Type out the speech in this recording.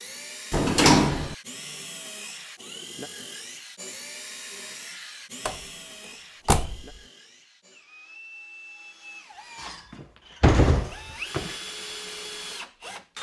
(no speech)